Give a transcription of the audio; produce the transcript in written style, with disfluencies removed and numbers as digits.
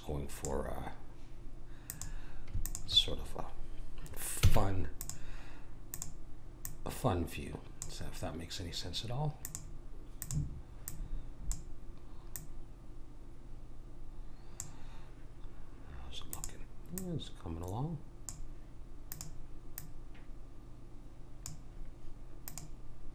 going for sort of a fun view, so if that makes any sense at all. How's it looking? It's coming along.